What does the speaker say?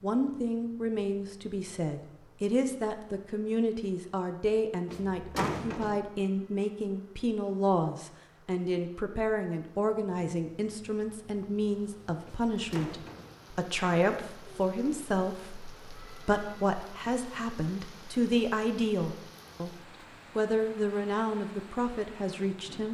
One thing remains to be said. It is that the communities are day and night occupied in making penal laws and in preparing and organizing instruments and means of punishment. A triumph for himself, but what has happened to the ideal? Whether the renown of the prophet has reached him,